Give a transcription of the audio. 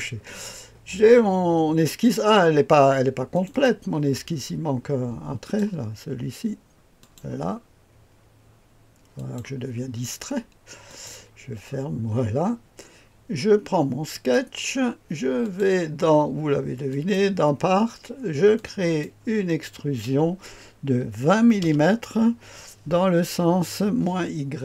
J'ai mon esquisse. Ah, elle n'est pas complète, mon esquisse. Il manque un trait, là, celui-ci. Là. Voilà que je deviens distrait. Je ferme, voilà. Je prends mon sketch. Je vais dans, vous l'avez deviné, dans Part. Je crée une extrusion de 20 mm dans le sens -Y.